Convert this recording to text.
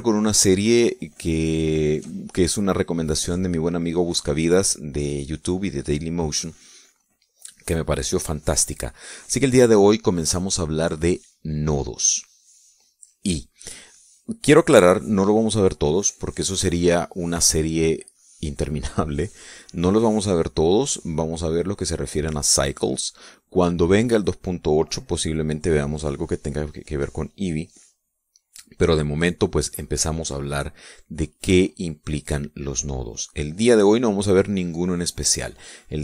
con una serie que es una recomendación de mi buen amigo Buscavidas de YouTube y de Dailymotion, que me pareció fantástica. Así que el día de hoy comenzamos a hablar de nodos. Y quiero aclarar, no lo vamos a ver todos, porque eso sería una serie interminable. No los vamos a ver todos, vamos a ver lo que se refieren a cycles. Cuando venga el 2.8 posiblemente veamos algo que tenga que ver con Eevee. Pero de momento pues empezamos a hablar de qué implican los nodos. El día de hoy no vamos a ver ninguno en especial.